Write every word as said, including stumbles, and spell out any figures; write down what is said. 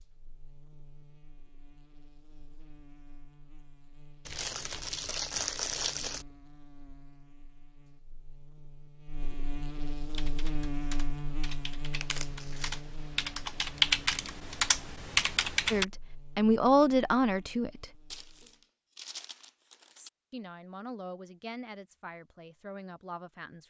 And we all did honor to it. Mauna Loa was again at its fireplace, throwing up lava fountains